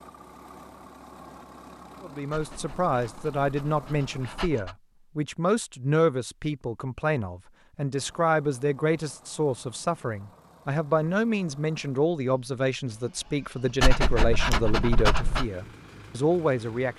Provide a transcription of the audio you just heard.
You will be most surprised that I did not mention fear, which most nervous people complain of and describe as their greatest source of suffering. I have by no means mentioned all the observations that speak for the genetic relation of the libido to fear. There's always a reaction